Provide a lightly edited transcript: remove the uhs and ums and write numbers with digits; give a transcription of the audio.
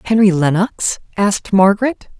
Henry Lennox? Asked Margaret.